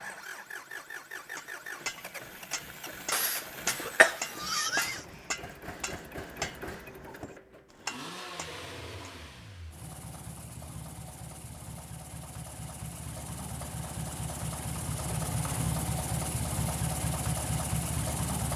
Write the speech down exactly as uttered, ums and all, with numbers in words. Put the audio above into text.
(no speech)